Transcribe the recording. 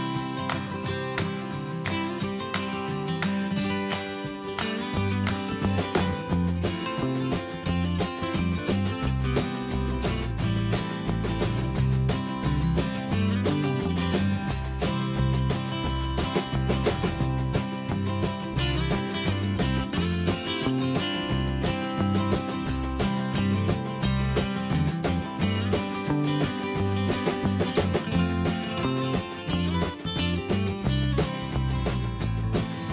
(no speech)